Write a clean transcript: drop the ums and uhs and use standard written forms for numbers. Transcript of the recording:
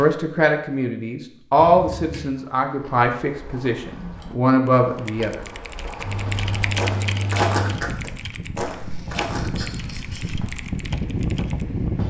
aristocratic communities, all the citizens occupy fixed positions, one above the other.